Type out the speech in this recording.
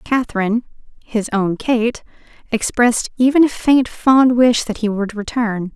Catherine, his own Kate, expressed even a faint fond wish that he would return.